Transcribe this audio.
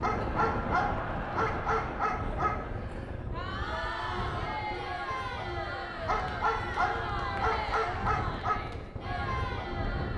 (no speech)